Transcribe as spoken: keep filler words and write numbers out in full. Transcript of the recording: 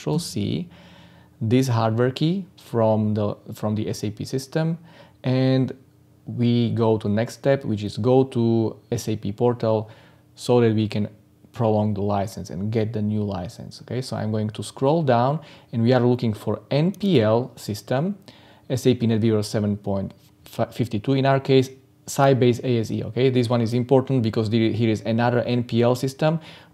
Control C, this hardware key from the from the S A P system, and we go to next step, which is go to S A P portal so that we can prolong the license and get the new license. Okay, so I'm going to scroll down and we are looking for N P L system, S A P NetWeaver seven point fifty-two in our case, Sybase A S E. Okay, this one is important because here is another N P L system